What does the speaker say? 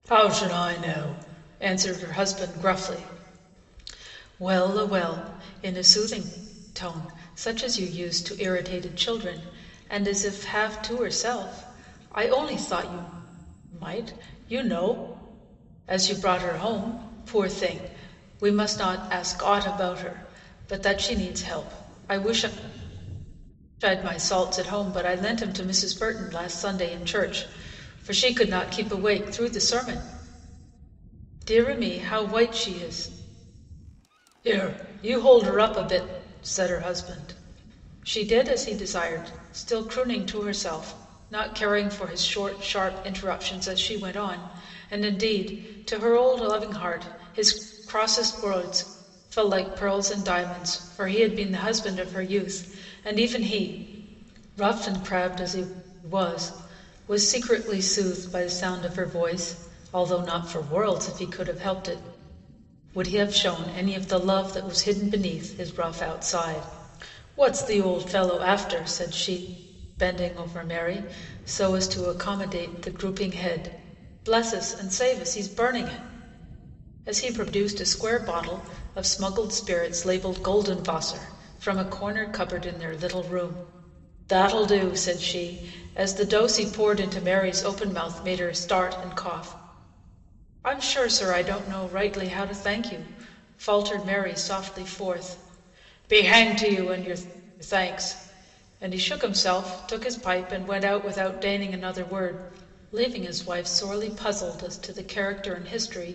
"How should I know?" answered her husband gruffly. "Well a well," in a soothing tone, such as you use to irritated children, and as if half to herself. "I only thought you might, you know, as you brought her home. Poor thing! we must not ask aught about her, but that she needs help. I wish I'd my salts at home, but I lent 'em to Mrs. Burton last Sunday in church, for she could not keep awake through the sermon. Dear a me, how white she is!" "Here, you hold her up a bit," said her husband. She did as he desired, still crooning to herself, not caring for his short, sharp interruptions as she went on, and indeed, to her old loving heart, his crossest words fell like pearls and diamonds, for he had been the husband of her youth, and even he, rough and crabbed as he was secretly soothed by the sound of her voice, although not for worlds, if he could have helped it, would he have shown any of the love that was hidden beneath his rough outside. "What's the old fellow after?" said she, bending over Mary, so as to accommodate the drooping head. "Bless us and save us, he's burning it!" As he produced a square bottle of smuggled spirits labelled Goldenwasser from a corner cupboard in their little room. "That'll do," said she, as the dose he poured into Mary's open mouth made her start and cough. "I'm sure, sir, I don't know rightly how to thank you," faltered Mary softly forth. "Be hanged to you and your thanks!" And he shook himself, took his pipe, and went out without deigning another word, leaving his wife sorely puzzled as to the character and history